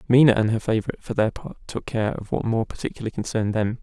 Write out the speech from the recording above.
Mina and her favourite, for their part, took care of what more particularly concerned them.